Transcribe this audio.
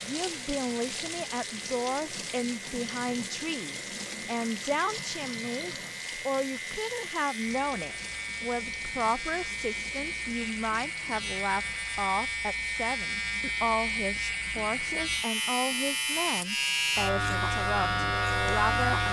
You've been listening at doors and behind trees and down chimneys, or you couldn't have known it. With proper assistance, you might have left off at 7. All his forces and all his men, Alice interrupted. Robert